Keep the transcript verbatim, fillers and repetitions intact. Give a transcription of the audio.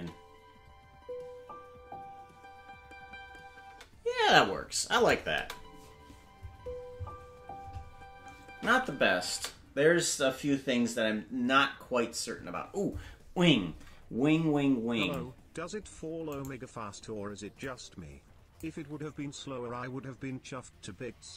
Yeah, that works. I like that. Not the best. There's a few things that I'm not quite certain about. Ooh, wing. Wing, wing, wing. Hello. Does it fall Omega fast or is it just me? If it would have been slower I would have been chuffed to bits.